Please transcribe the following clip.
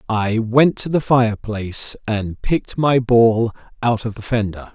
I went to the fireplace and picked my ball out of the fender.